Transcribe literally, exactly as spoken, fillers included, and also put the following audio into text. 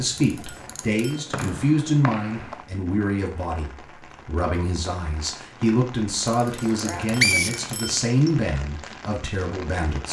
his feet, dazed, confused in mind, and weary of body. Rubbing his eyes, he looked and saw that he was again in the midst of the same band of terrible bandits.